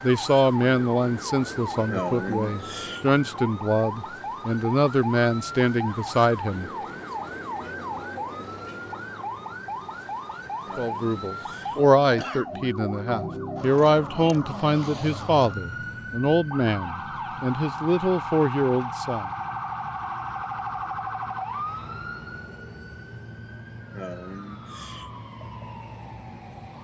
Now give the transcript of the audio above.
They saw a man lying senseless on the footway, drenched in blood, and another man standing beside him. 12 rubles, or I 13.5. He arrived home to find that his father, an old man, and his little 4-year-old son.